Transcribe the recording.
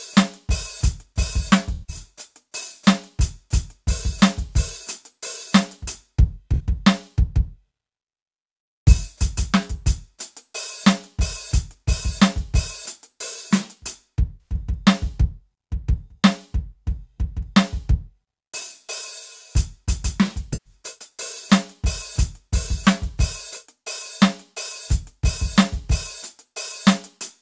(no speech)